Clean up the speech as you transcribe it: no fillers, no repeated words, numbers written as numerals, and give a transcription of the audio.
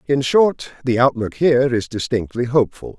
In short, the outlook here is distinctly hopeful.